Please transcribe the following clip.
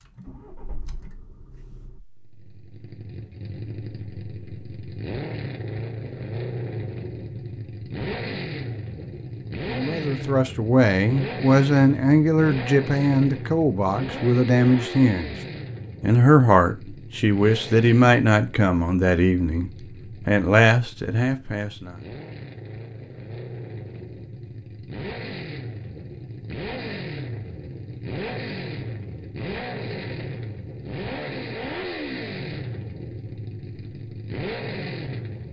Laser thrust away was an angular japanned coal box with a damaged hinge. In her heart she wished that he might not come on that evening. At last, at 9:30.